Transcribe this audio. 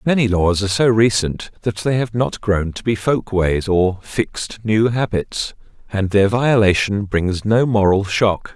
Many laws are so recent that they have not grown to be folkways or fixed new habits, and their violation brings no moral shock.